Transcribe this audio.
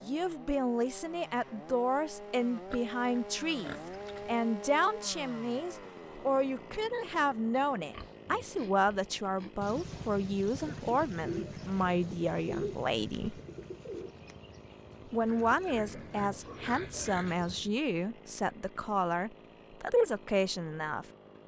You've been listening at doors and behind trees and down chimneys, or you couldn't have known it. I see well that you are both for use and ornament, my dear young lady. When one is as handsome as you, said the caller, that is occasion enough.